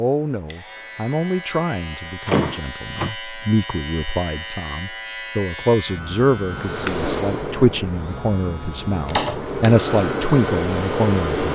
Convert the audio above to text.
"Oh, no, I'm only trying to become a gentleman," meekly replied Tom, though a close observer could see a slight twitching in the corner of his mouth and a slight twinkle in the corner of his eye.